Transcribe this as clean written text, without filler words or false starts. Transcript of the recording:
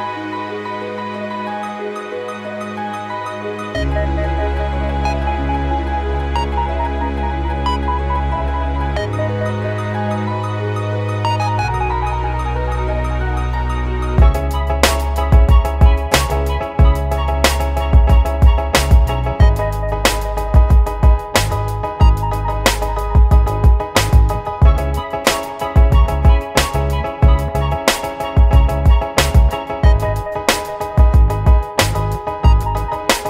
(no speech)